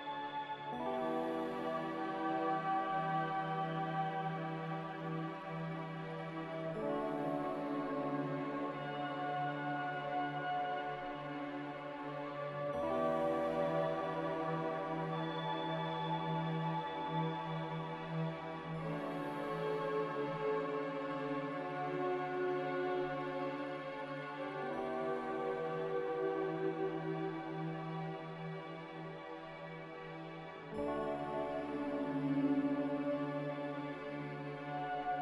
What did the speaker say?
(no speech)